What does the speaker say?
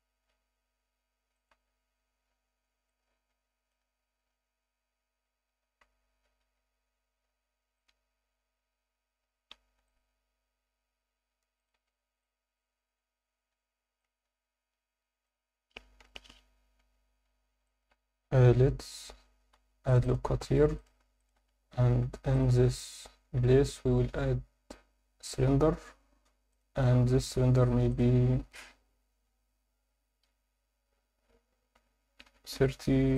Let's add lookup here, and in this place we will add cylinder, and this cylinder may be 30